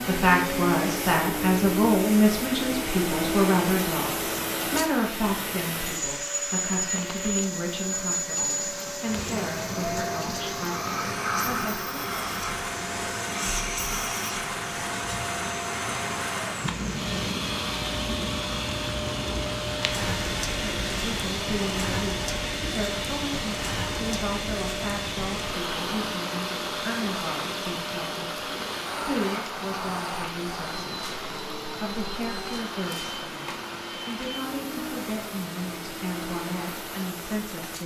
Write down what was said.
The fact was that, as a rule, Miss Mitchell's pupils were rather dull, matter-of-fact young people, accustomed to being rich and comfortable, and Sarah was her eldest child. He was also a fast-ball speaker who uninvolved who was one of the resources of the character of his, and did not even forget Antoinette and the princess